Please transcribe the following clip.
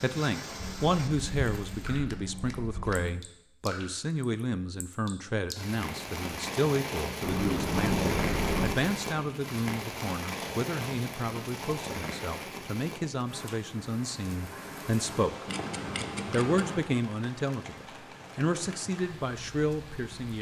At length, one whose hair was beginning to be sprinkled with gray, but whose sinewy limbs and firm tread announced that he was still equal to the duties of manhood, advanced out of the gloom of the corner, whither he had probably posted himself to make his observations unseen, and spoke. Their words became unintelligible, and were succeeded by shrill, piercing yells.